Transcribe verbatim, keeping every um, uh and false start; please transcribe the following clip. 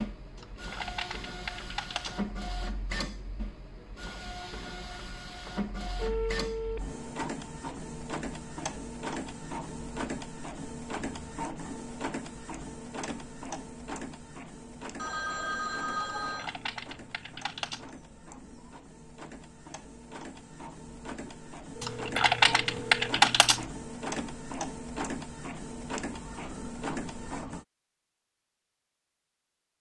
(no speech)